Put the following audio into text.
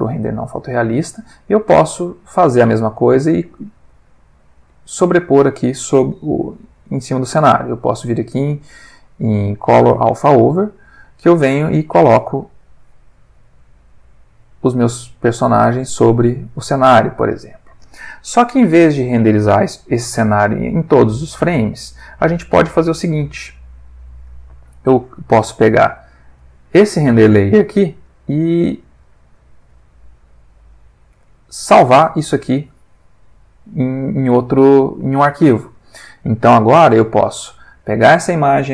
para o render não fotorrealista, e eu posso fazer a mesma coisa e sobrepor aqui em cima do cenário. Eu posso vir aqui em Color Alpha Over, que eu venho e coloco os meus personagens sobre o cenário, por exemplo. Só que em vez de renderizar esse cenário em todos os frames, a gente pode fazer o seguinte. Eu posso pegar esse render layer aqui e salvar isso aqui em um arquivo. Então agora eu posso pegar essa imagem